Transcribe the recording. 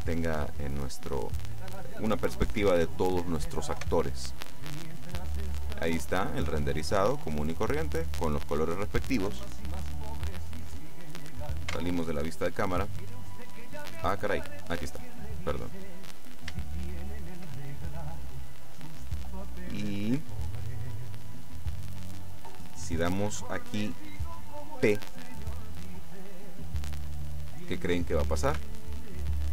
tenga en una perspectiva de todos nuestros actores. Ahí está el renderizado común y corriente con los colores respectivos. Salimos de la vista de cámara. Ah, caray, aquí está, perdón. Y si damos aquí P, ¿qué creen que va a pasar?